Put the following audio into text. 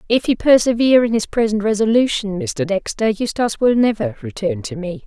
If you persevere in his present resolution, Mr. Dexter, Eustace will never return to me.